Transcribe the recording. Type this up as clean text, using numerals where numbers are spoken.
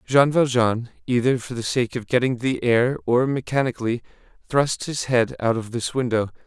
Jean Valjean, either for the sake of getting the air or mechanically, thrust his head out of this window.